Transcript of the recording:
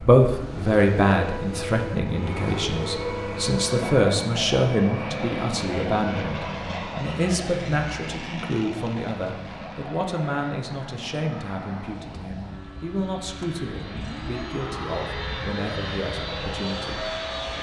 both very bad and threatening indications, since the first must show him to be utterly abandoned, and it is but natural to conclude from the other that what a man is not ashamed to have imputed to him, he will not scruple to be guilty of whenever he has opportunity.